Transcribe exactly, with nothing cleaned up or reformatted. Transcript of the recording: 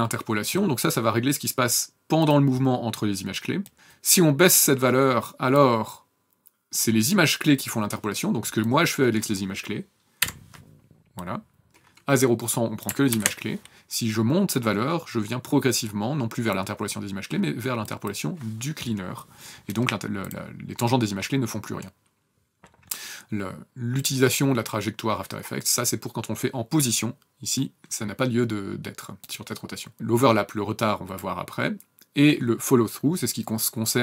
interpolation, donc ça, ça va régler ce qui se passe pendant le mouvement entre les images clés. Si on baisse cette valeur, alors c'est les images clés qui font l'interpolation, donc ce que moi je fais avec les images clés. Voilà. À zéro pour cent, on prend que les images clés. Si je monte cette valeur, je viens progressivement, non plus vers l'interpolation des images clés, mais vers l'interpolation du cleaner. Et donc le, la, les tangentes des images clés ne font plus rien. L'utilisation de la trajectoire After Effects, ça c'est pour quand on le fait en position. Ici, ça n'a pas lieu d'être sur cette rotation. L'overlap, le retard, on va voir après. Et le follow-through, c'est ce qui concerne